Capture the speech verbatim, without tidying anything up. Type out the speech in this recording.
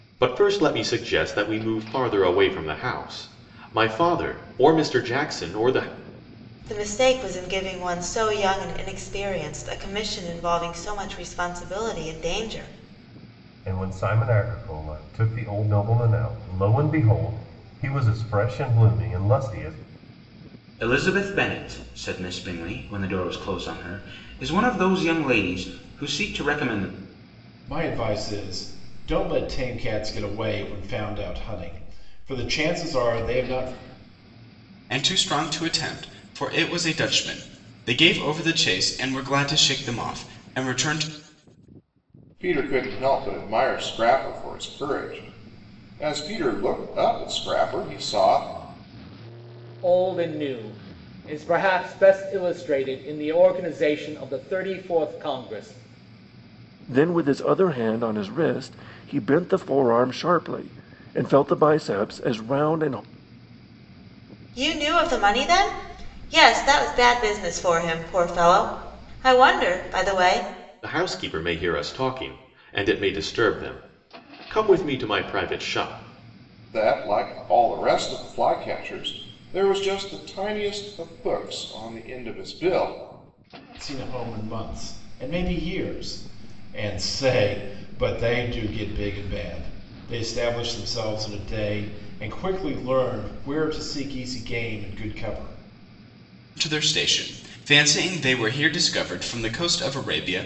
But first let me suggest that we move farther away from the house. My father, or Mister Jackson, or the... The mistake was in giving one so young and inexperienced a commission involving so much responsibility and danger. And when Simon Agricola took the old nobleman out, lo and behold, he was as fresh and blooming and lusty as... Elizabeth Bennet, said Miss Bingley, when the door was closed on her, is one of those young ladies who seek to recommend them. My advice is, don't let tame cats get away when found out hunting, for the chances are they have not... And too strong to attempt, for it was a Dutchman. They gave over the chase and were glad to shake them off, and returned to... Peter couldn't help but admire Scrapper for his courage. As Peter looked up at Scrapper, he saw... Old and New is perhaps best illustrated in the organization of the thirty-fourth Congress. Then with his other hand on his wrist, he bent the forearm sharply, and felt the biceps as round and... You knew of the money then? Yes, that was bad business for him, poor fellow. I wonder, by the way... The housekeeper may hear us talking, and it may disturb them. Come with me to my private shop. That, like all the rest of the flycatchers, there was just the tiniest of books on the end of his bill. I've seen a home in months, and maybe years. And say, but they do get big and bad. They establish themselves in a day and quickly learn where to seek easy game and good cover. To their station, fancying they were here discovered from the coast of Arabia,